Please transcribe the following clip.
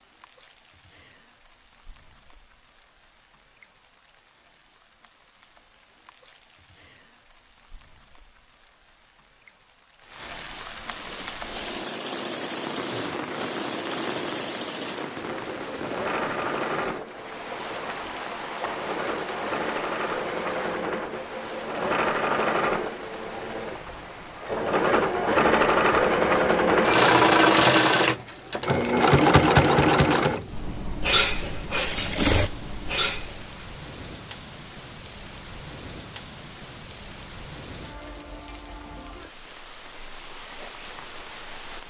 (no speech)